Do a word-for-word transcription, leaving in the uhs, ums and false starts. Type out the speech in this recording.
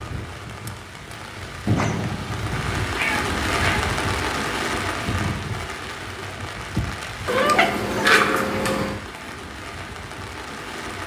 (no speech)